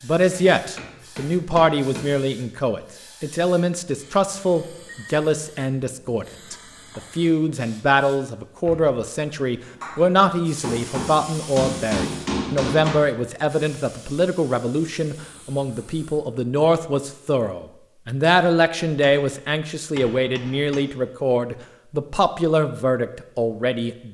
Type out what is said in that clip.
But as yet, the new party was merely inchoate, its elements distrustful, jealous, and discordant. The feuds and battles of a quarter of a century were not easily forgotten or buried. In November, it was evident that the political revolution among the people of the North was thorough, and that election day was anxiously awaited merely to record the popular verdict already